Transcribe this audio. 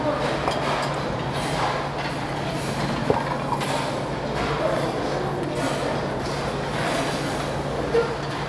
(no speech)